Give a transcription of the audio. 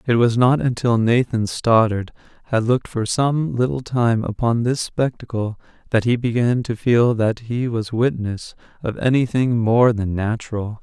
It was not until Nathan Stoddard had looked for some little time upon this spectacle that he began to feel that he was witness of anything more than natural.